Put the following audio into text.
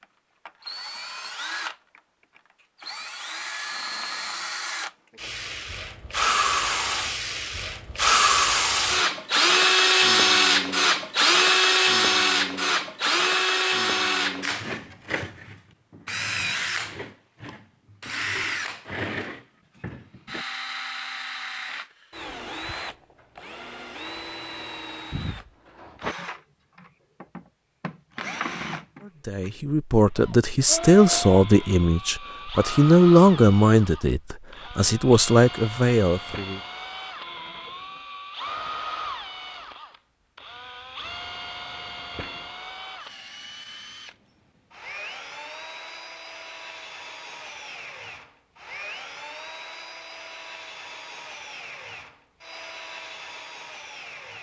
One day he reported that he still saw the image, but he no longer minded it, as it was like a veil through